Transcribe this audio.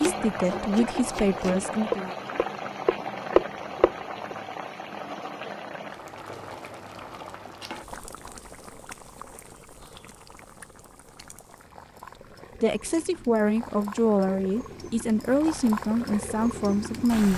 his ticket with his papers included. The excessive wearing of jewelry is an early symptom in some forms of mania.